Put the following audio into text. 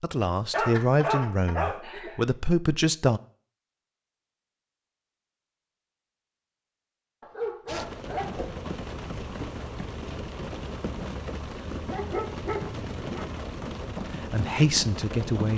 At last he arrived in Rome, where the Pope had just died. And hastened to get away